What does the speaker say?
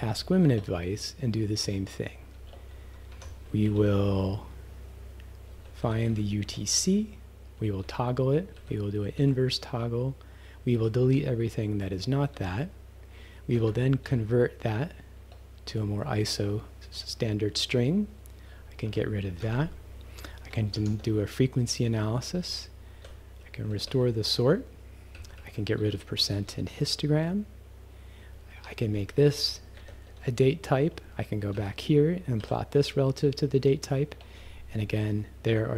Ask Women advice and do the same thing. We will find the UTC, we will toggle it, we will do an inverse toggle, we will delete everything that is not that. We will then convert that to a more ISO standard string. I can get rid of that. I can do a frequency analysis. I can restore the sort. I can get rid of percent and histogram. I can make this a date type. I can go back here and plot this relative to the date type. And again, there are